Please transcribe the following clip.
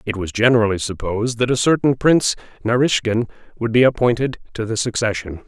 It was generally supposed that a certain Prince Narishkin would be appointed to the succession.